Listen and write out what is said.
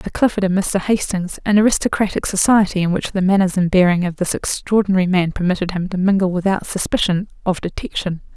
for Clifford and Mr. Hastings, an aristocratic society in which the manners and bearing of this extraordinary man permitted him to mingle without suspicion of detection.